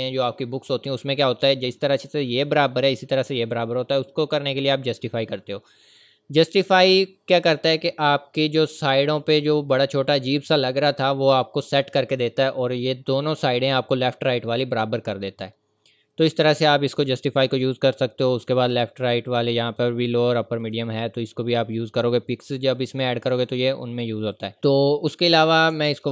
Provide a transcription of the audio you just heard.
जो आपकी बुक्स होती हैं उसमें क्या होता है, जिस तरह से ये बराबर है इसी तरह से ये बराबर होता है, उसको करने के लिए आप जस्टिफाई करते हो। जस्टिफाई क्या करता है कि आपकी जो साइडों पे जो बड़ा छोटा अजीब सा लग रहा था वो आपको सेट करके देता है और ये दोनों साइडें आपको लेफ़्ट राइट वाली बराबर कर देता है। तो इस तरह से आप इसको जस्टिफाई को यूज़ कर सकते हो। उसके बाद लेफ़्ट राइट वाले यहाँ पर भी लोअर अपर मीडियम है तो इसको भी आप यूज़ करोगे, पिक्स जब इसमें ऐड करोगे तो ये उनमें यूज़ होता है। तो उसके अलावा मैं इसको